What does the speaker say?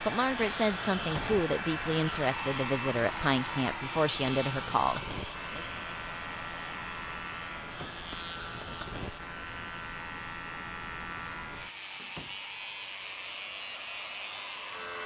But Margaret said something too that deeply interested the visitor at Pine Camp before she ended her call.